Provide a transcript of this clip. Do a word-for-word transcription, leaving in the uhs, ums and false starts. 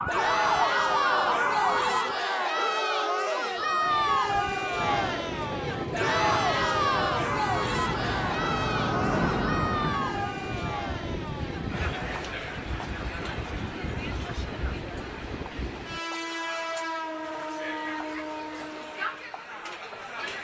(no speech)